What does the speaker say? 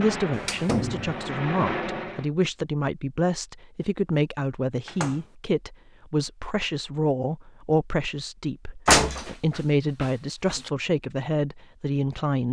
In this direction, Mr. Chuckster remarked that he wished that he might be blessed if he could make out whether he, Kit, was precious raw or precious deep, intimated by a distrustful shake of the head that he inclined